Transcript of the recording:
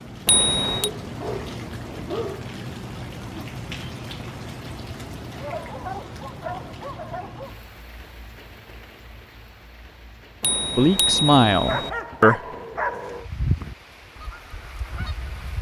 Bleak smile.